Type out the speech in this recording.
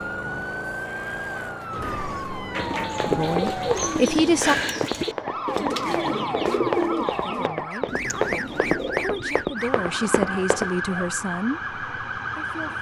Boy, if he decides... Shut the door, she said hastily to her son.